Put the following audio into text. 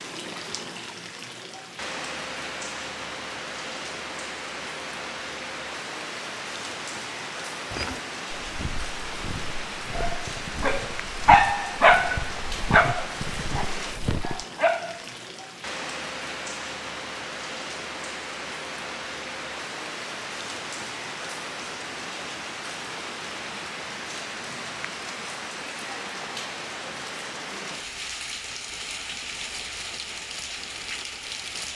(no speech)